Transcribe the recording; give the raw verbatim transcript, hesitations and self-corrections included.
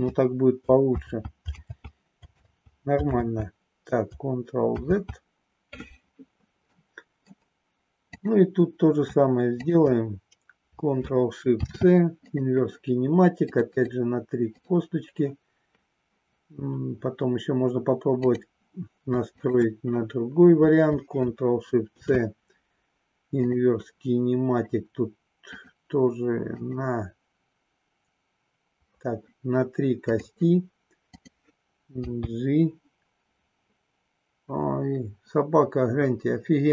Ну так будет получше. Нормально. Так, контрол зет. Ну и тут то же самое сделаем. контрол шифт си, инверс кинематик, опять же на три косточки. Потом еще можно попробовать настроить на другой вариант. контрол шифт си, инверс кинематик. Тут тоже на, так, на три кости. G. Ой, собака, гляньте, офигенно.